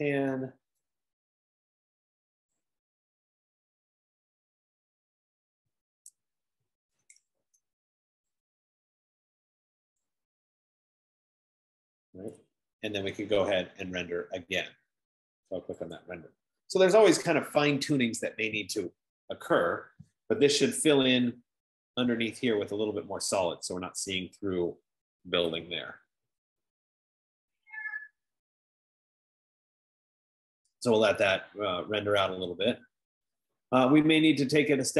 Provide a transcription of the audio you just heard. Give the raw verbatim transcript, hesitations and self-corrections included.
can right? And then we can go ahead and render again. So I'll click on that render. So there's always kind of fine tunings that may need to occur, but this should fill in underneath here with a little bit more solid, so we're not seeing through building there. So we'll let that uh, render out a little bit. Uh, we may need to take it a step